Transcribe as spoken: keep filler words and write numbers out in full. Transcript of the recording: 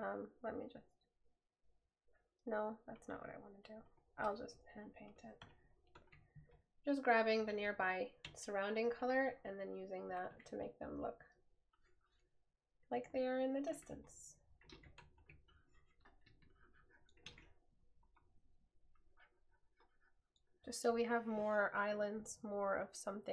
Um, let me just, no, that's not what I want to do. I'll just hand paint it. Just grabbing the nearby surrounding color and then using that to make them look like they are in the distance. Just so we have more islands, more of something.